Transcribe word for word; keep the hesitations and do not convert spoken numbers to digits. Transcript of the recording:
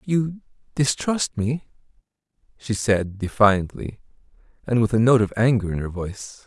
"You distrust me?" she said defiantly, and with a note of anger in her voice.